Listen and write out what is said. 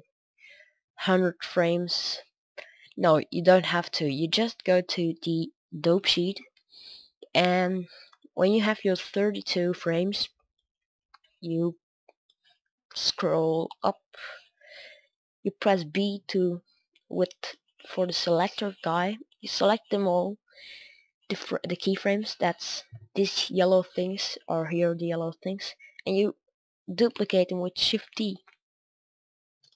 100 frames. No, you don't have to. You just go to the dope sheet, and when you have your 32 frames, you scroll up, you press B for the selector guy, you select them all, the keyframes, that's these yellow things, or here the yellow things, and you duplicate them with Shift T.